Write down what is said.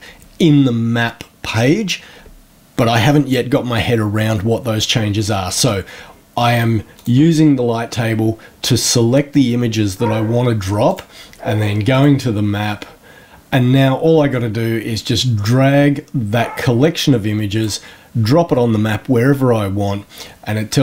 in the map page, but I haven't yet got my head around what those changes are. So I am using the light table to select the images that I want to drop, and then going to the map. And now all I got to do is just drag that collection of images, drop it on the map wherever I want, and it tells